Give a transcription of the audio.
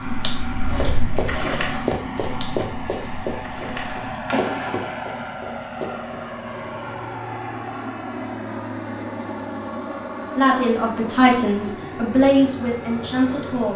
Aladdin of the Titans, ablaze with enchanted hawk,